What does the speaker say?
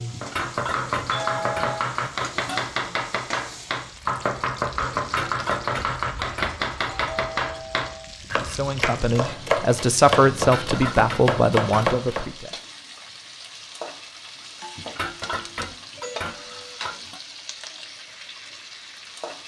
So incompetent as to suffer itself to be baffled by the want of a pretext.